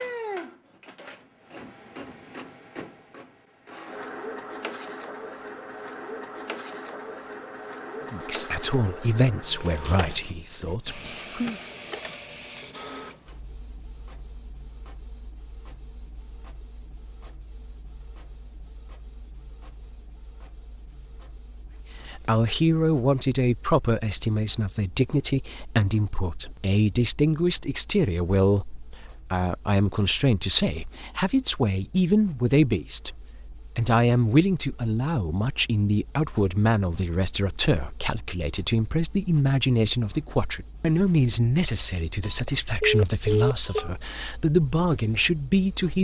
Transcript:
At all events, we're right, he thought. Our hero wanted a proper estimation of their dignity and import. A distinguished exterior will, I am constrained to say, have its way even with a beast. And I am willing to allow much in the outward manner of the restaurateur, calculated to impress the imagination of the quadroon. By no means necessary to the satisfaction of the philosopher that the bargain should be to his